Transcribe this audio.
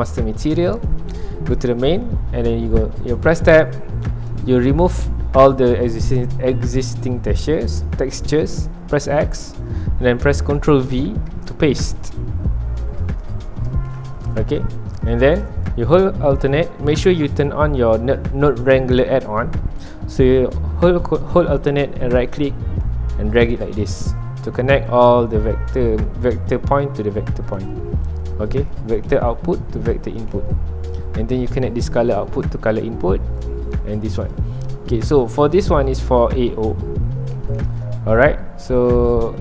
master material, go to the main, and then you press tab, you remove all the existing textures, press X, and then press Ctrl V to paste. Okay, and then you hold alternate. Make sure you turn on your Node Wrangler add-on. So you hold alternate and right click and drag it like this to connect all the vector point to the vector point. Okay, vector output to vector input, and then you connect this color output to color input, and this one. Okay, so for this one is for AO. Alright, so